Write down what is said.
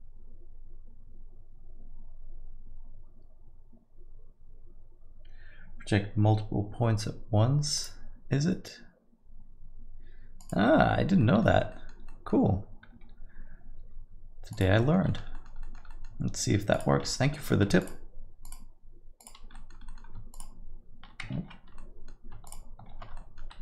Project multiple points at once, is it? Ah, I didn't know that. Cool. Today I learned. Let's see if that works. Thank you for the tip.